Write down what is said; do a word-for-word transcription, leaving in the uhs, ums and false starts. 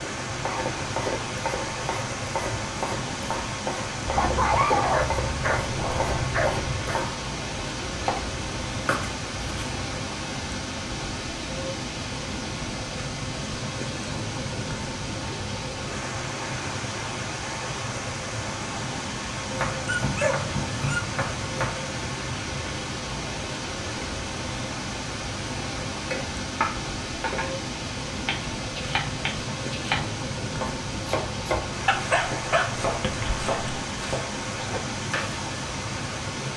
(no speech)